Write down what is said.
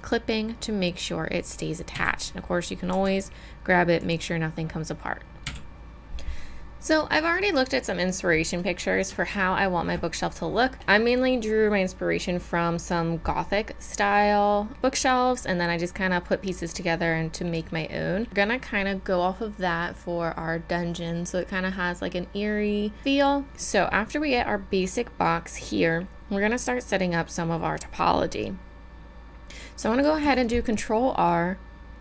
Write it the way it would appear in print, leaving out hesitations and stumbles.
clipping to make sure it stays attached. And of course, you can always grab it, make sure nothing comes apart. So I've already looked at some inspiration pictures for how I want my bookshelf to look. I mainly drew my inspiration from some Gothic style bookshelves, and then I just kind of put pieces together and to make my own. We're gonna kind of go off of that for our dungeon, so it kind of has like an eerie feel. So after we get our basic box here, we're gonna start setting up some of our topology. So I'm gonna go ahead and do Control R,